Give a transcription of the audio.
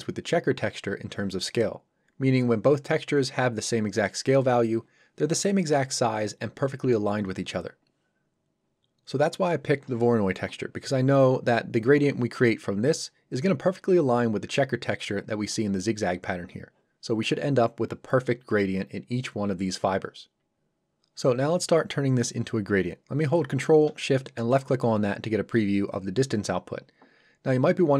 with the checker texture in terms of scale, meaning when both textures have the same exact scale value, they're the same exact size and perfectly aligned with each other. So that's why I picked the Voronoi texture, because I know that the gradient we create from this is going to perfectly align with the checker texture that we see in the zigzag pattern here. So we should end up with a perfect gradient in each one of these fibers. So now let's start turning this into a gradient. Let me hold Control, Shift, and left click on that to get a preview of the distance output. Now you might be wondering